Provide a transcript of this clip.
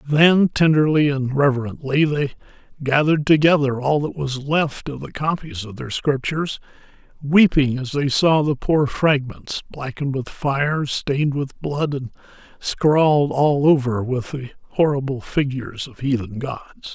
Then, tenderly and reverently, they gathered together all that was left of the copies of their scriptures, weeping as they saw the poor fragments, blackened with fire, stained with blood, and scrawled all over with the horrible figures of heathen gods.